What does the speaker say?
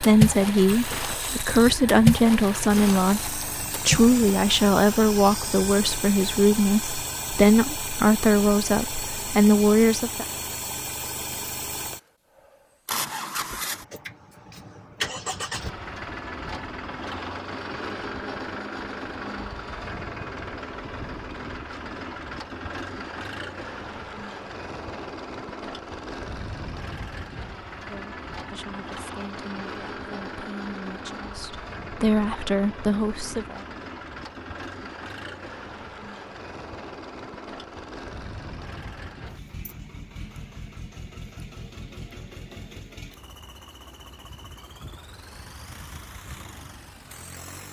Then said he, "Accursed ungentle son-in-law, truly I shall ever walk the worse for his rudeness." Then Arthur rose up, and the warriors of the... Thereafter, the hosts of